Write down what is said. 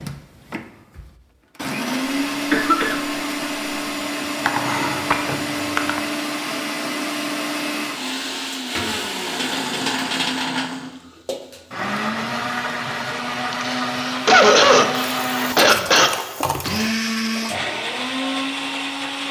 (no speech)